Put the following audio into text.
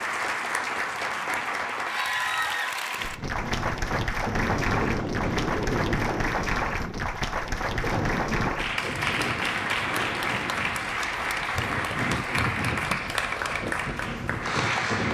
(no speech)